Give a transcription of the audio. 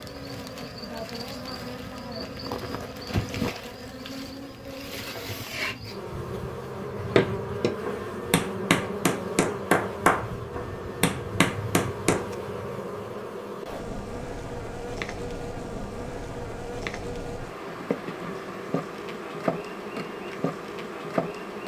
(no speech)